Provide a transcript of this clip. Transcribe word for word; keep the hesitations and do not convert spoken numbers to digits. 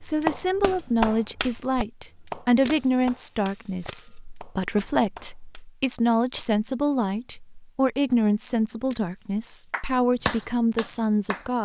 So the symbol of knowledge is light, and of ignorance darkness. But reflect, is knowledge sensible light, or ignorance sensible darkness? Power to become the sons of God.